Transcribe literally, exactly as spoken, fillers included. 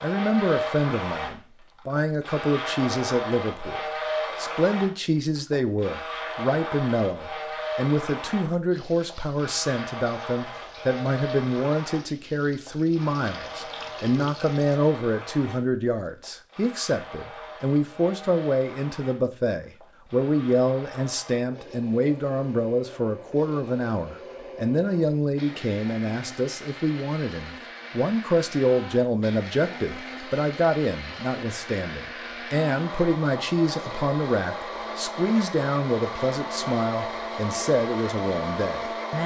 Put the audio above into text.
I remember a friend of mine buying a couple of cheeses at Liverpool. Splendid cheeses they were, ripe and mellow, and with a two hundred horsepower scent about them that might have been warranted to carry three miles and knock a man over at two hundred yards. He accepted, and we forced our way into the buffet, where we yelled and stamped and waved our umbrellas for a quarter of an hour, and then a young lady came and asked us if we wanted any. One crusty old gentleman objected, but I got in, notwithstanding, and, putting my cheese upon the rack, squeezed down with a pleasant smile and said it was a warm day.